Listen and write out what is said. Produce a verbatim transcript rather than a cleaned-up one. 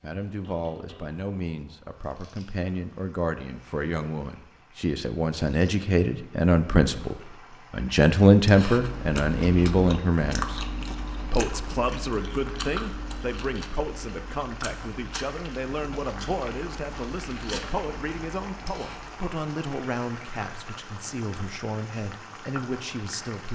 Madame Duval is by no means a proper companion or guardian for a young woman. She is at once uneducated and unprincipled, ungentle in temper and unamiable in her manners. Poets' clubs are a good thing. They bring poets into contact with each other, and they learn what a bore it is to have to listen to a poet reading his own poem. Put on little round caps which concealed her shorn head, and in which she was still